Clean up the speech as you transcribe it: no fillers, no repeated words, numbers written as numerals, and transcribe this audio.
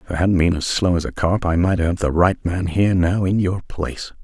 If I hadn't been as slow as a carp, I might have the right man here now in your place.